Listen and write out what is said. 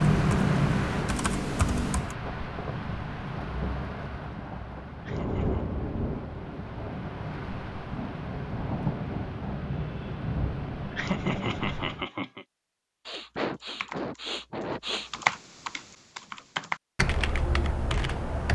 (no speech)